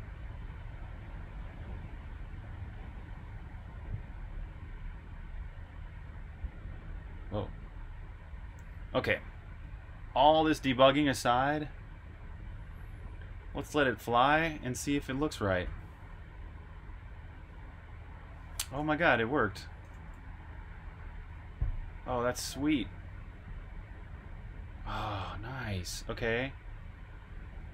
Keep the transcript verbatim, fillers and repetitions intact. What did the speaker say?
Whoa. Okay. All this debugging aside, let's let it fly and see if it looks right. Oh my god, it worked. Oh, that's sweet. Oh, nice. Okay.